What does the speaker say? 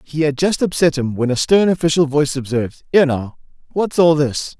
He had just upset him when a stern official voice observed, "Here now, what's all this?"